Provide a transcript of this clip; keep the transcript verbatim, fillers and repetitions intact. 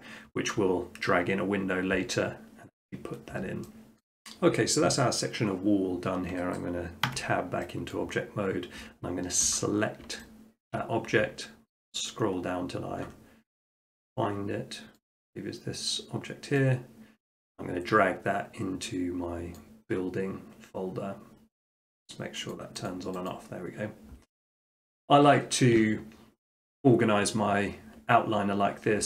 which will drag in a window later and we put that in. Okay, so that's our section of wall done here. I'm going to tab back into object mode and I'm going to select that object, scroll down till I find it. Maybe it's this object here. I'm going to drag that into my building folder. Let's make sure that turns on and off. There we go. I like to organize my outliner like this.